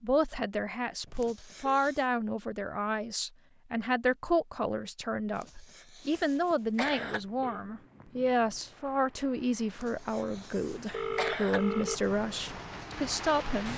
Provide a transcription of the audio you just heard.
Both had their hats pulled far down over their eyes and had their coat collars turned up, even though the night was warm. "Yes, far too easy for our good," groaned Mr. Rush. "Stop him!